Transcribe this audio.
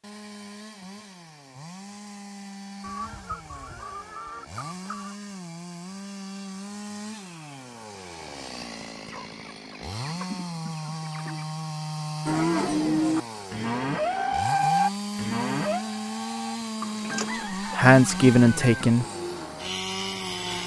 Hands given and taken.